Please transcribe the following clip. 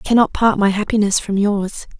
cannot part my happiness from yours.